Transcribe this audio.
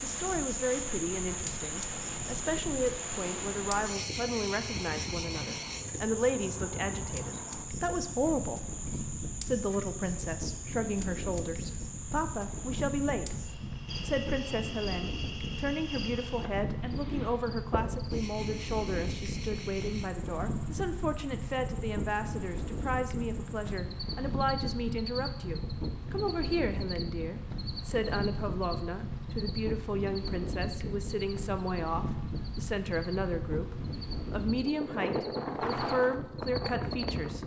The story was very pretty and interesting, especially at the point where the rivals suddenly recognized one another, and the ladies looked agitated. "That was horrible," said the little princess, shrugging her shoulders. "Papa, we shall be late," said Princess Helene, turning her beautiful head and looking over her classically molded shoulder as she stood waiting by the door. "This unfortunate fête of the ambassadors deprives me of a pleasure and obliges me to interrupt you. Come over here, Helene dear," said Anna Pávlovna to the beautiful young princess who was sitting some way off, the center of another group, of medium height, with firm, clear-cut features